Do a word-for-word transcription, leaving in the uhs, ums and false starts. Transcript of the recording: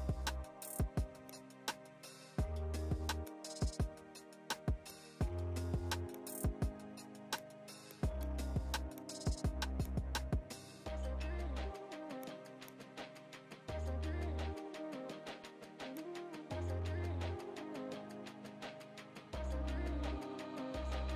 (no speech)